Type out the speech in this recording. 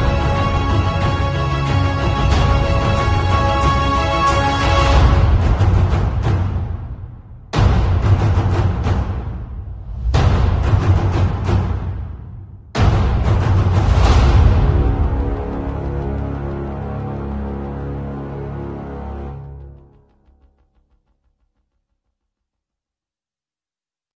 (no speech)